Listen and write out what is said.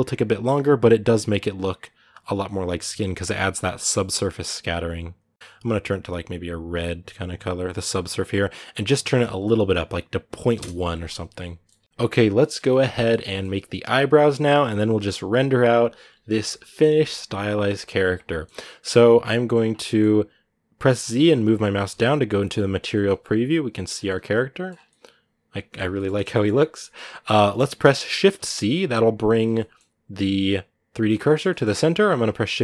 It'll take a bit longer, but it does make it look a lot more like skin because it adds that subsurface scattering. I'm going to turn it to like maybe a red kind of color, the subsurf here, and just turn it a little bit up, like to 0.1 or something. Okay, let's go ahead and make the eyebrows now, and then we'll just render out this finished stylized character. So I'm going to press Z and move my mouse down to go into the material preview. We can see our character. I really like how he looks. Let's press Shift C. That'll bring the 3D cursor to the center. I'm going to press Shift